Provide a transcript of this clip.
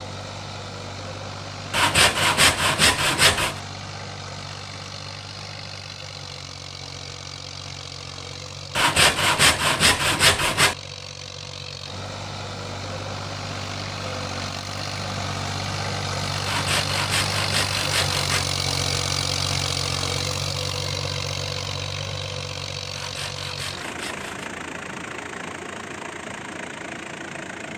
(no speech)